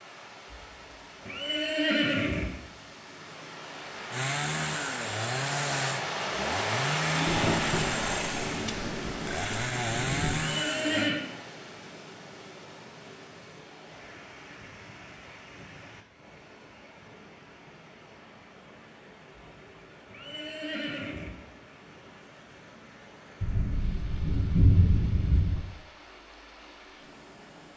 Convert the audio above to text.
(no speech)